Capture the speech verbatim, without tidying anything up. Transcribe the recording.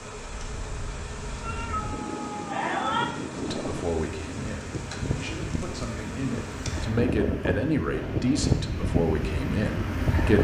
Before we, yeah, we should have put something in it to make it, at any rate, decent before we came in. Get